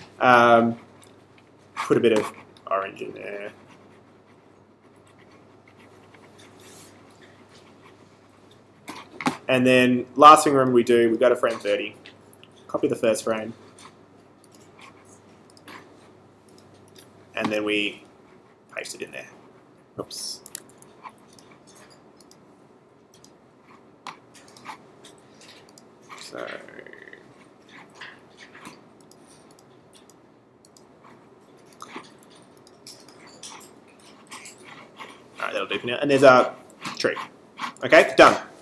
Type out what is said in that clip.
Put a bit of orange in there. And then last thing we do, we go to frame 30. Copy the first frame. And then we paste it in there. Oops. So alright, that'll do for now. And there's a tree. Okay, done.